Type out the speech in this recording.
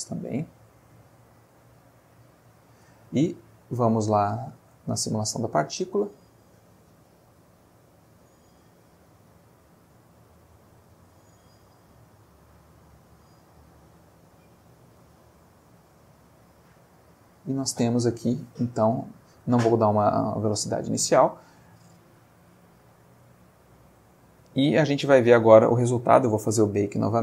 também. E vamos lá na simulação da partícula. E nós temos aqui, então, não vou dar uma velocidade inicial. E a gente vai ver agora o resultado. Eu vou fazer o bake novamente.